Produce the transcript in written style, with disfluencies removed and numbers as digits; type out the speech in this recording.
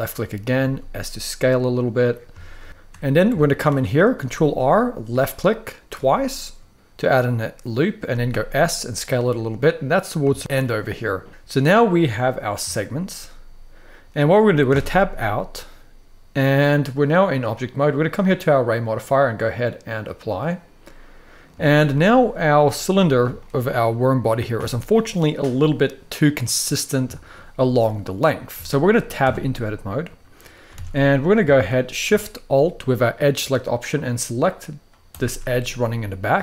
left click again as to scale a little bit. And then we're going to come in here, Control R, left click twice to add in a loop, and then go S and scale it a little bit. And that's towards the end over here. So now we have our segments. And what we're going to do, we're going to tab out, and we're now in object mode. We're going to come here to our ray modifier and go ahead and apply. And now our cylinder of our worm body here is unfortunately a little bit too consistent along the length. So we're going to tab into edit mode, and we're going to go ahead, Shift Alt with our edge select option and select this edge running in the back.